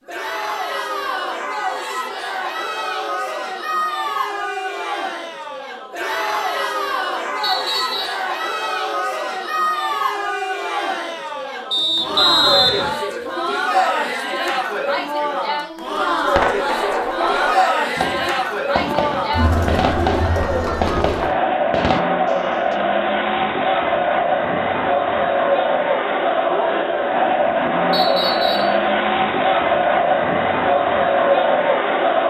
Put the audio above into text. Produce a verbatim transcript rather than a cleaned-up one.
(no speech)